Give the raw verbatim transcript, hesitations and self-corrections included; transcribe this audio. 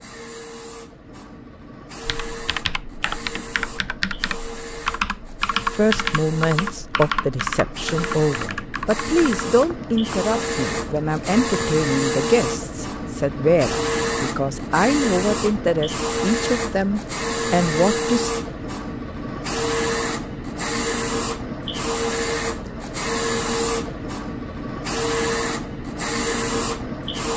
First moments of the reception over. "But please don't interrupt me when I'm entertaining the guests," said Vera, "because I know what interests each of them and what to say."